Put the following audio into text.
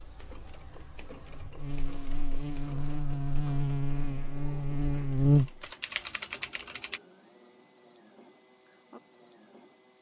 (no speech)